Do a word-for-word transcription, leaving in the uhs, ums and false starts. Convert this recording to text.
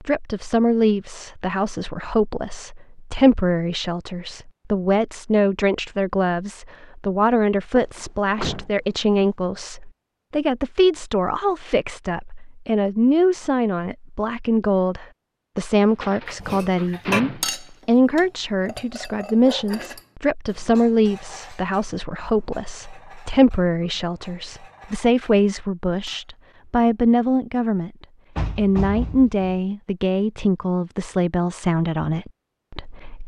stripped of summer leaves, the houses were hopeless, temporary shelters. The wet snow drenched their gloves. The water underfoot splashed their itching ankles. They got the feed store all fixed up, and a new sign on it, black and gold. The Sam Clarks called that evening and encouraged her to describe the missions. Stripped of summer leaves, the houses were hopeless, temporary shelters. The Safeways were bushed by a benevolent government, and night and day the gay tinkle of the sleigh bells sounded on it.